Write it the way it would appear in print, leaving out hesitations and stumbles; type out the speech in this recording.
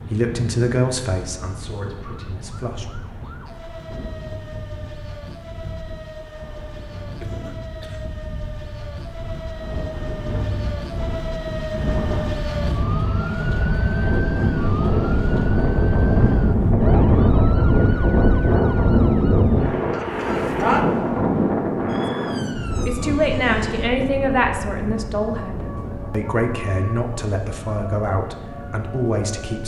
He looked into the girl's face and saw its prettiness flush. It's too late now to get anything of that sort in this dull head. Take great care not to let the fire go out, and always to keep